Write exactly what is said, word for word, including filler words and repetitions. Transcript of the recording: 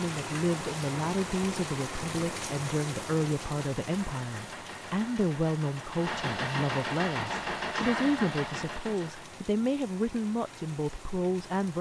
that lived in the latter days of the Republic and during the earlier part of the Empire, and their well-known culture and love of letters, it is reasonable to suppose that they may have written much in both prose and verse.